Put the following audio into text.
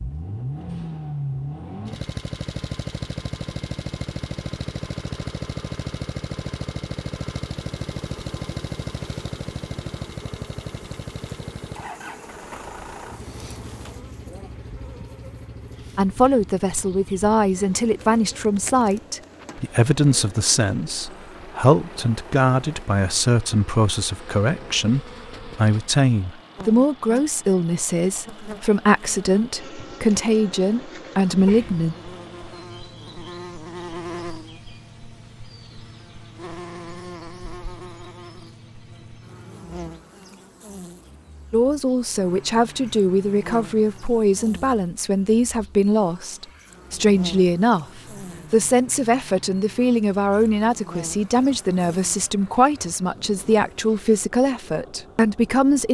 and followed the vessel with his eyes until it vanished from sight. The evidence of the sense, helped and guarded by a certain process of correction, I retain. The more gross illnesses, from accident, contagion, and malignant, laws also which have to do with the recovery of poise and balance when these have been lost. Strangely enough, the sense of effort and the feeling of our own inadequacy damage the nervous system quite as much as the actual physical effort, and becomes